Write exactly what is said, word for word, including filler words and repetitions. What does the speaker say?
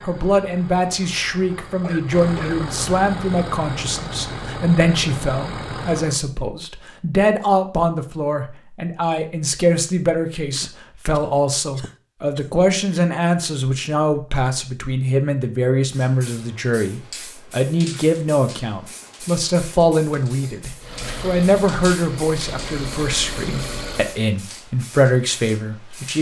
Her blood and Batsy's shriek from the adjoining room slammed through my consciousness, and then she fell, as I supposed, dead up on the floor, and I, in scarcely better case, fell also. Of the questions and answers which now passed between him and the various members of the jury, I need give no account. Must have fallen when we did, for I never heard her voice after the first scream. In, in Frederick's favor, which